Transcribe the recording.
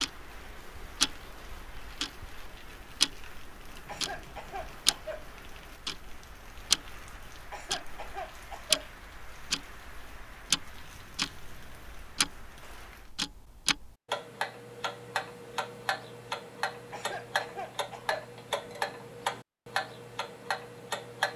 (no speech)